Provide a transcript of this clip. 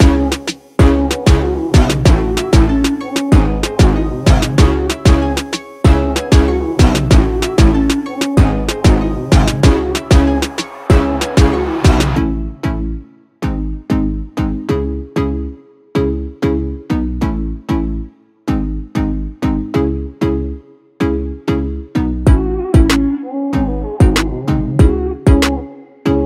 (no speech)